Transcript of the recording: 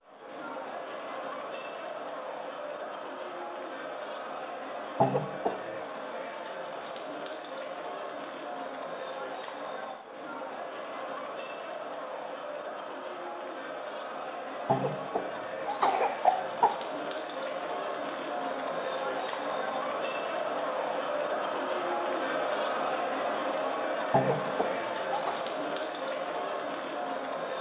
(no speech)